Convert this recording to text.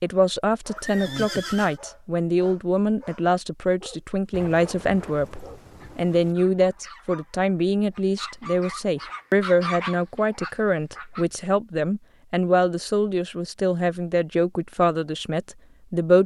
It was after 10 o'clock at night when the old woman at last approached the twinkling lights of Antwerp, and they knew that, for the time being at least, they were safe. The river had now quite a current, which helped them, and while the soldiers were still having their joke with Father De Smet, the boat